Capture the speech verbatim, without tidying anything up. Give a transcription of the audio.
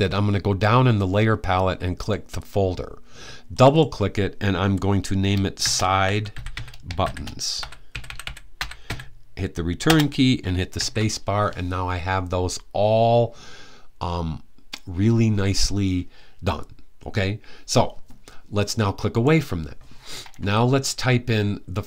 it, I'm going to go down in the layer palette and click the folder. Double click it, and I'm going to name it Side Buttons. Hit the return key and hit the space bar, and now I have those all um, really nicely done. Okay, so let's now click away from that. Now let's type in the